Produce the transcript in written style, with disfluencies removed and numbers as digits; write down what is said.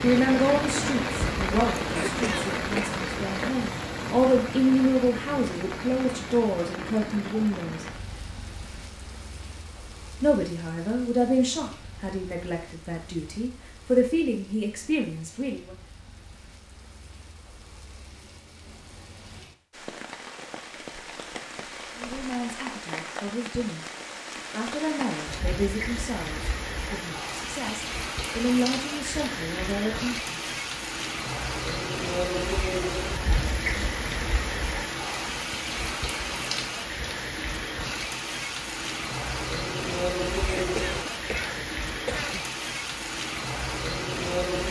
We're now go on the streets, all the innumerable houses with closed doors and curtained windows. Nobody, however, would have been shocked had he neglected that duty, for the feeling he experienced really was. Every man's appetite for his dinner. After their marriage, they busy themselves, with much success, in enlarging the circle of their acquaintance.